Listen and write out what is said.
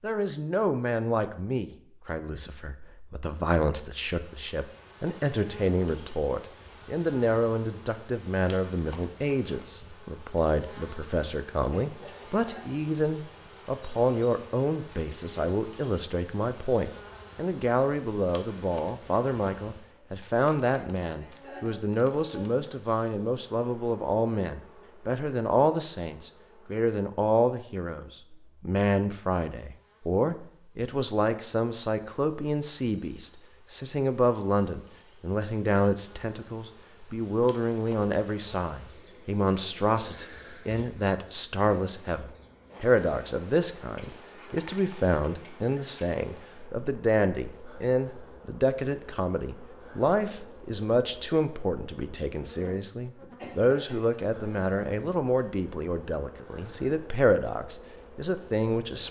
"There is no man like me," cried Lucifer, with a violence that shook the ship, an entertaining retort, in the narrow and deductive manner of the Middle Ages, replied the professor calmly. "But even upon your own basis I will illustrate my point." In the gallery below the ball, Father Michael had found that man who was the noblest and most divine and most lovable of all men, better than all the saints, greater than all the heroes, Man Friday. Or it was like some cyclopean sea beast sitting above London and letting down its tentacles bewilderingly on every side, a monstrosity in that starless heaven. Paradox of this kind is to be found in the saying of the dandy in the decadent comedy, "Life is much too important to be taken seriously." Those who look at the matter a little more deeply or delicately see that paradox is a thing which